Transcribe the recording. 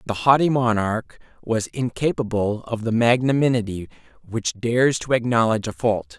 The haughty monarch was incapable of the magnanimity which dares to acknowledge a fault.